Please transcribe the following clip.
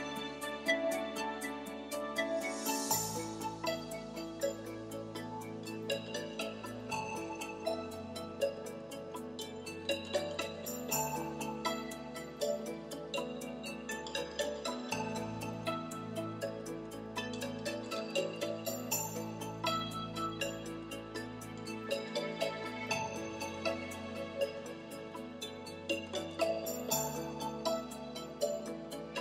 (no speech)